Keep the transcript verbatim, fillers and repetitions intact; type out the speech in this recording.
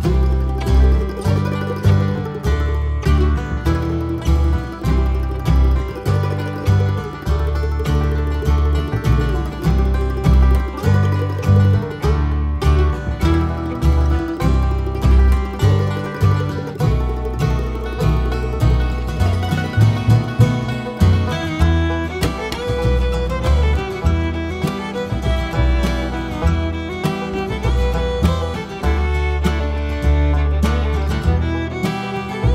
(no speech)